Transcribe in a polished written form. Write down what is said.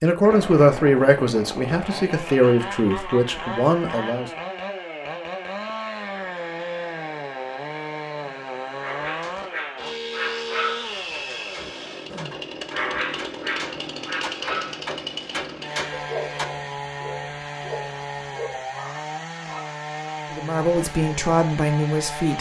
In accordance with our three requisites, we have to seek a theory of truth, which, 1, allows... The marble is being trodden by numerous feet.